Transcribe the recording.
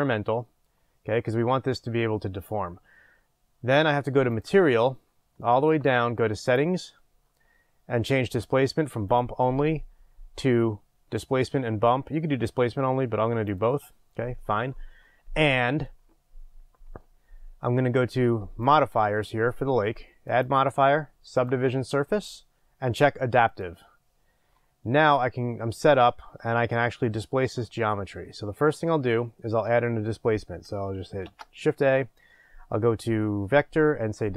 environmental, okay, because we want this to be able to deform. Then I have to go to material, all the way down, go to settings, and change displacement from bump only to displacement and bump. You can do displacement only, but I'm going to do both. Okay, fine. And I'm going to go to modifiers here for the lake, add modifier, subdivision surface, and check adaptive. Now I'm set up and I can actually displace this geometry. So the first thing I'll do is I'll add in a displacement. So I'll just hit Shift A, I'll go to vector and say